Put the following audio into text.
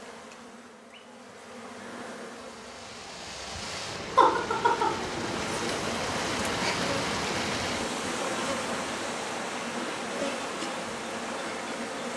(no speech)